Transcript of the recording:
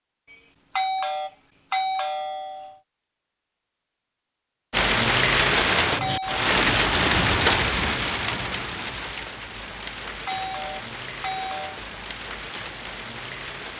(no speech)